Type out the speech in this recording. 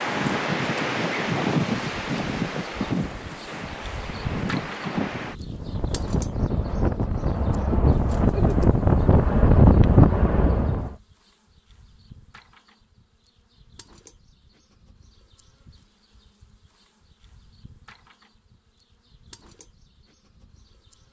(no speech)